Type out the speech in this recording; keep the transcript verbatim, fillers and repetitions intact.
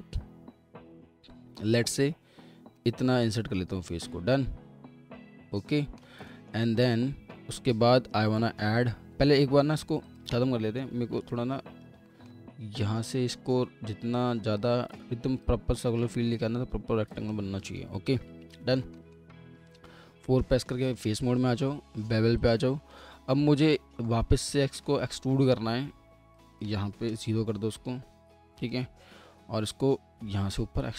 Let's say इतना insert कर लेता हूँ फेस को, डन, ओके। एंड देन उसके बाद आई वाना ऐड, पहले एक बार ना इसको ख़त्म कर लेते हैं। मेरे को थोड़ा ना यहाँ से इसको जितना ज़्यादा एकदम प्रॉपर सर्कुलर फील निकालना तो प्रॉपर रेक्टेंगल बनना चाहिए, ओके डन। फोर प्रेस करके फेस मोड में आ जाओ, बेवल पे आ जाओ। अब मुझे वापस से एक्स को एक्सट्रूड करना है, यहाँ पे जीरो कर दो उसको, ठीक है, और इसको यहाँ से ऊपर